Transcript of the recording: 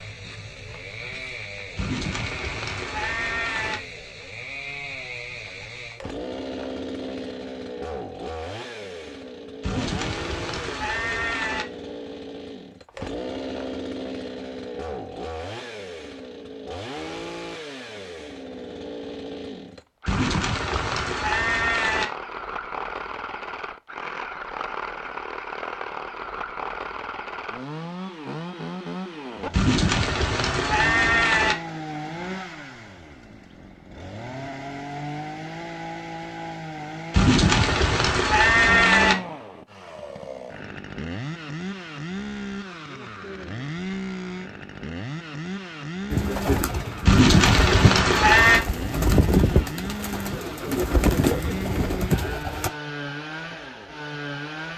(no speech)